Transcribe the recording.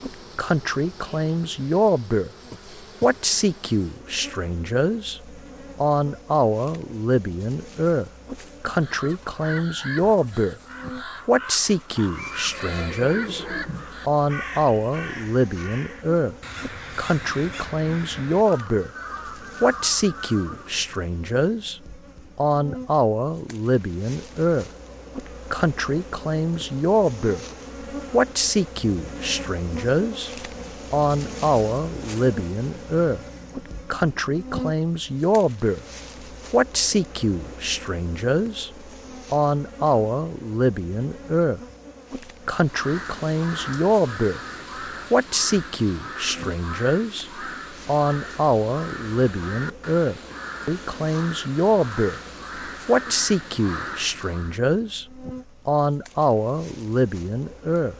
country claims your birth? What seek you, strangers, on our Libyan earth? Country claims your birth. What seek you, strangers, on our Libyan earth? Country claims your birth. What seek you, strangers, on our Libyan earth? Country claims your birth. What seek you, strangers, on our Libyan earth? Country claims your birth. What seek you, strangers, on our Libyan earth? Country claims your birth. What seek you, strangers, on our Libyan earth? Country claims your birth. What seek you, strangers, on our Libyan earth?